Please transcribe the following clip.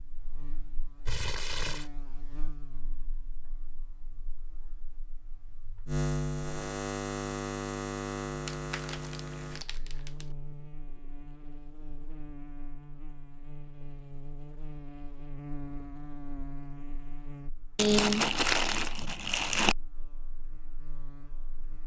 (no speech)